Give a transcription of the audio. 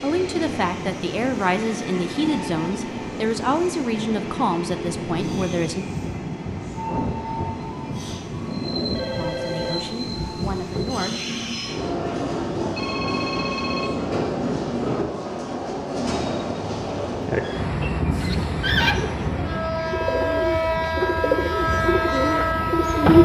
Owing to the fact that the air rises in the heated zones, there is always a region of calms at this point where there is calms in the ocean, one at the north,